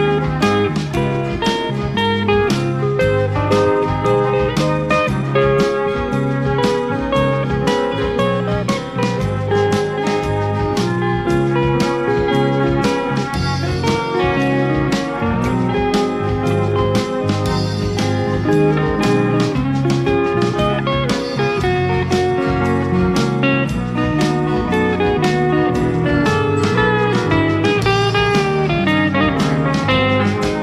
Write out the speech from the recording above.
(no speech)